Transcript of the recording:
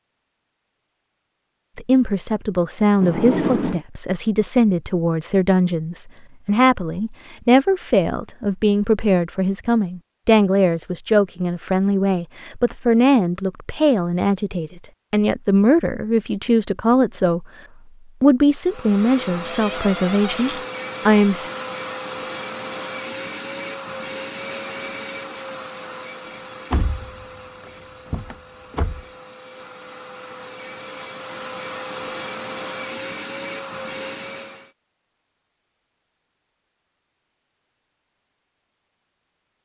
The imperceptible sound of his footsteps as he descended towards their dungeons, and happily never failed of being prepared for his coming. Danglars was joking in a friendly way, but Fernand looked pale and agitated, and yet the murder, if you choose to call it so, would be simply a measure of self-preservation.